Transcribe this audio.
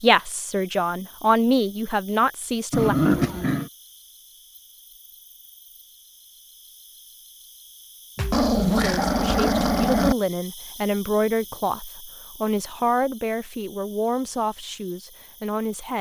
Yes, Sir John, on me you have not ceased to laugh. Shaped beautiful linen and embroidered cloth. On his hard, bare feet were warm, soft shoes, and on his head